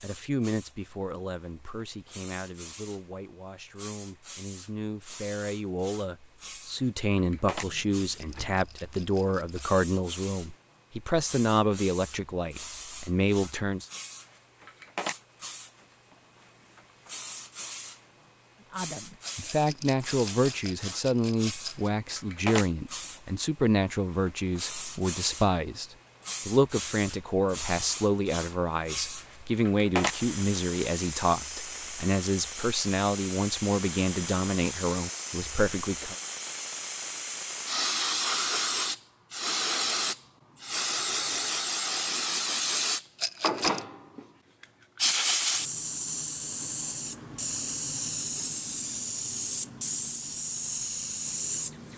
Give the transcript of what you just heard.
At a few minutes before 11, Percy came out of his little whitewashed room in his new ferraiuola soutane and buckle shoes and tapped at the door of the Cardinal's room. He pressed the knob of the electric light, and Mabel turned. Adam. In fact, natural virtues had suddenly waxed luxuriant, and supernatural virtues were despised. The look of frantic horror passed slowly out of her eyes, giving way to acute misery as he talked, and as his personality once more began to dominate her own, it was perfectly